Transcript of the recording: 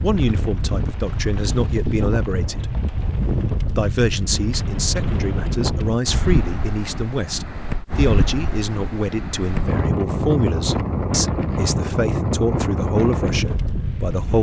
One uniform type of doctrine has not yet been elaborated. Divergencies in secondary matters arise freely in East and West. Theology is not wedded to invariable formulas. This is the faith taught through the whole of Russia by the whole